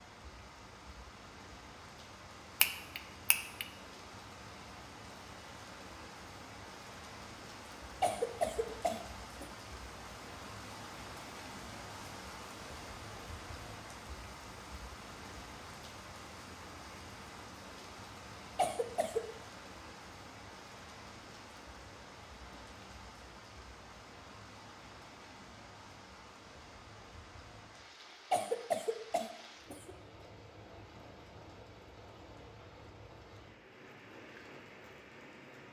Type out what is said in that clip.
(no speech)